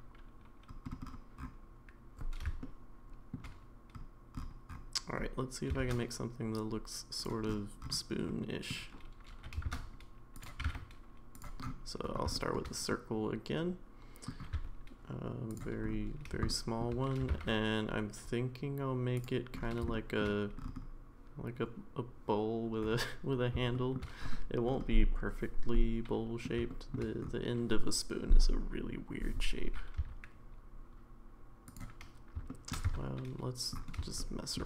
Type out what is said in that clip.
Alright, let's see if I can make something that looks sort of spoon-ish. So I'll start with the circle again. Very, very small one, and I'm thinking I'll make it kind of like a bowl with a handle. It won't be perfectly bowl shaped. The end of a spoon is a really weird shape. Let's just mess